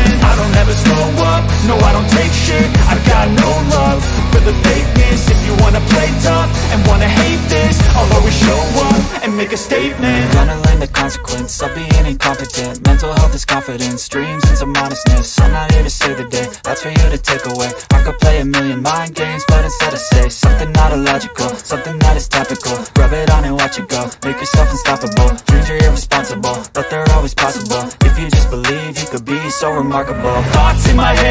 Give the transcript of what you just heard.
I don't ever slow up, no I don't take shit. I got no love for the fakeness. If you wanna play tough and wanna hate this, I'll always show up and make a statement. Gonna learn the consequence of being incompetent. Mental health is confidence, dreams and some honestness. I'm not here to save the day, that's for you to take away. I could play a million mind games, but instead I say something not illogical, something that is topical. Rub it on and watch it go, make yourself unstoppable. Dreams are irresponsible, but they're always possible. If you just believe, you could be so remarkable. Thoughts in my head